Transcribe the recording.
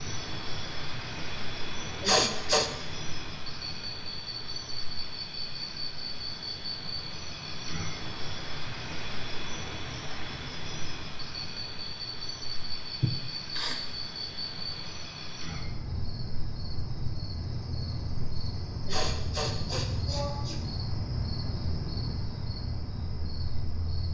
(no speech)